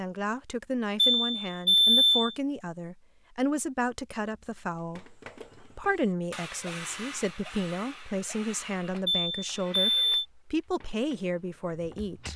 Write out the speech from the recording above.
Danglars took the knife in one hand and the fork in the other, and was about to cut up the fowl. "Pardon me, Excellency," said Peppino, placing his hand on the banker's shoulder. "People pay here before they eat."